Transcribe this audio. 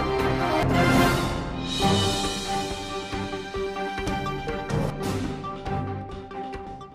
(no speech)